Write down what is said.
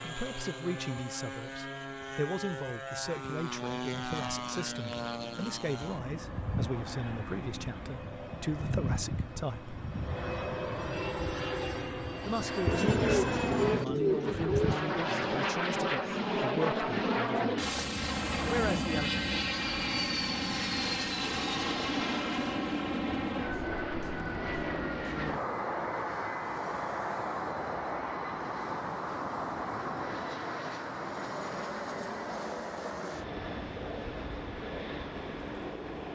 For the purpose of reaching these suburbs, there was involved the circulatory or thoracic system, and this gave rise, as we have seen in the previous chapter, to the thoracic type. The muscular was always said to get money or revenge for money best, and tries to get the workman out of labor, whereas the elephant